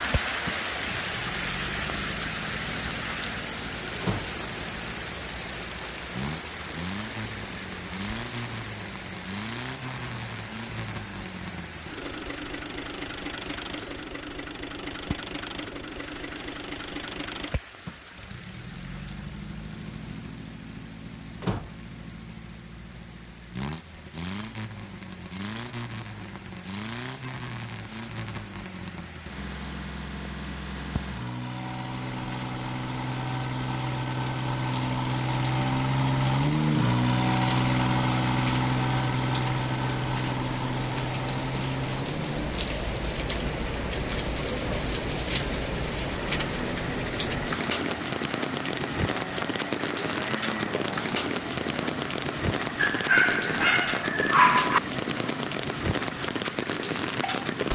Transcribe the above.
(no speech)